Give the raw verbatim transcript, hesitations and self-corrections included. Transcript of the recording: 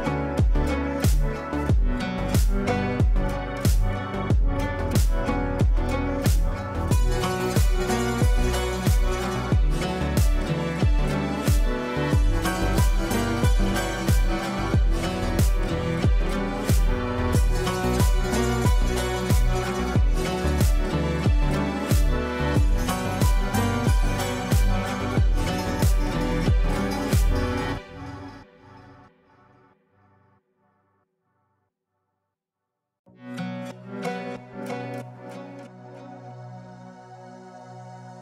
(no speech)